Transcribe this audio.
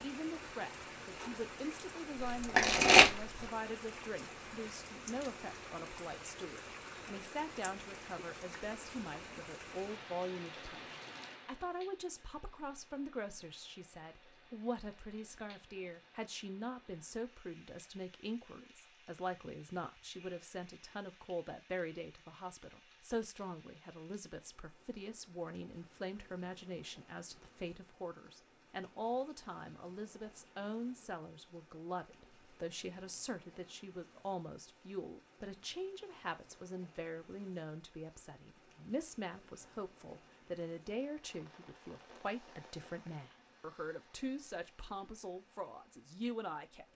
Even the threat that he would instantly resign his employment unless provided with drink produced no effect on a polite steward, and he sat down to recover as best he might from the old volume of tea. "I thought I would just pop across from the grocer's," she said. "What a pretty scarf, dear!" Had she not been so prudent as to make inquiries, as likely as not she would have sent a ton of coal that very day to the hospital, so strongly had Elizabeth's perfidious warning inflamed her imagination as to the fate of hoarders. And all the time Elizabeth's own cellars were glutted, though she had asserted that she was almost full. But a change of habits was invariably known to be upsetting, and Miss Mapp was hopeful that in a day or two he would feel quite a different man. "Never heard of two such pompous old frauds as you and I, Captain.